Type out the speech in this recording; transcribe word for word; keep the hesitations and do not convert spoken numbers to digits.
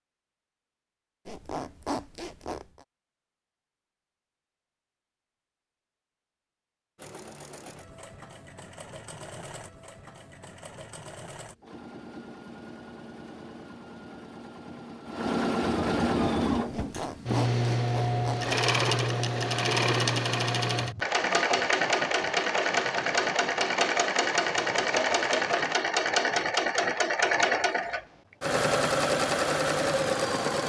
(no speech)